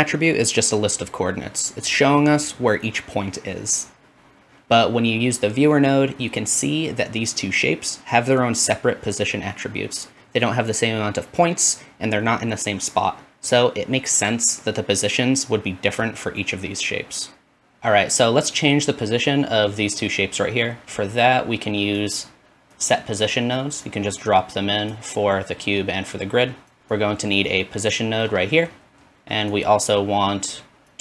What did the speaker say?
attribute is just a list of coordinates. It's showing us where each point is. But when you use the viewer node, you can see that these two shapes have their own separate position attributes. They don't have the same amount of points, and they're not in the same spot. So it makes sense that the positions would be different for each of these shapes. All right, so let's change the position of these two shapes right here. For that, we can use set position nodes. You can just drop them in for the cube and for the grid. We're going to need a position node right here. And we also want